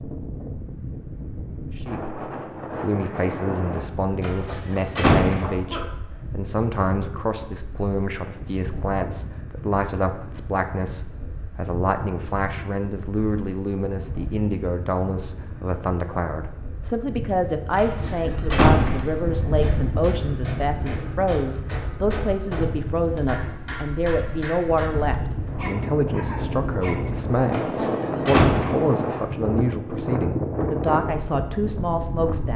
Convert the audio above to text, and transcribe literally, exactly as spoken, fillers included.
Sheep, gloomy faces and desponding looks met the gaze of each, and sometimes across this gloom shot a fierce glance that lighted up its blackness, as a lightning flash renders luridly luminous the indigo dullness of a thundercloud. Simply because if ice sank to the bottoms of rivers, lakes, and oceans as fast as it froze, those places would be frozen up, and there would be no water left. The intelligence struck her with dismay. What was the cause of such an unusual proceeding? At the dock I saw two small smokestacks.